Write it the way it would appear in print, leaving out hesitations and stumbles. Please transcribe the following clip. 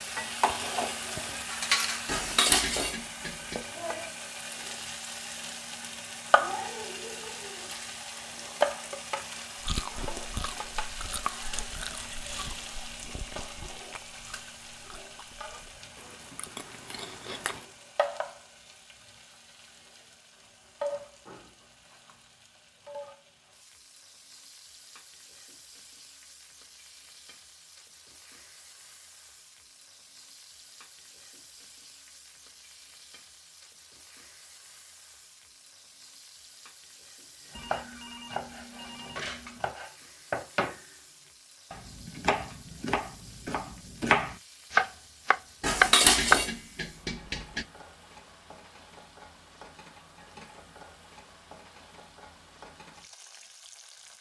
(no speech)